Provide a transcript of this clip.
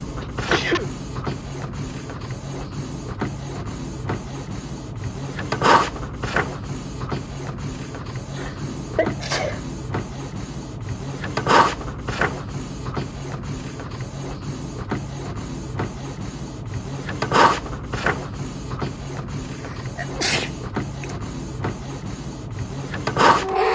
(no speech)